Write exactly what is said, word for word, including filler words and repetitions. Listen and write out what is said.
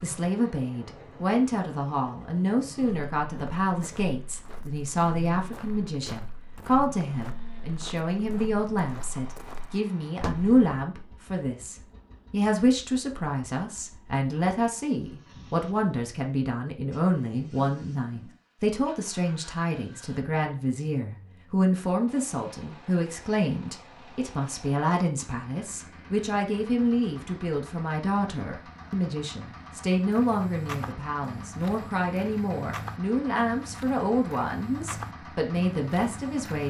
The slave obeyed, went out of the hall, and no sooner got to the palace gates than he saw the African magician, called to him, and showing him the old lamp, said, "Give me a new lamp for this. He has wished to surprise us, and let us see what wonders can be done in only one night." They told the strange tidings to the Grand Vizier, who informed the Sultan, who exclaimed, "It must be Aladdin's palace, which I gave him leave to build for my daughter." The magician stayed no longer near the palace, nor cried any more, "New lamps for old ones," but made the best of his way